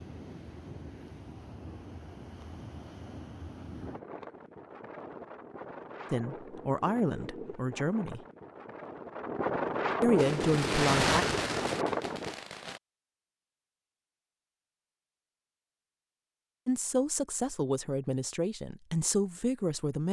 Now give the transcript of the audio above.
Or Ireland, or Germany. Period during the prolonged and so successful was her administration, and so vigorous were the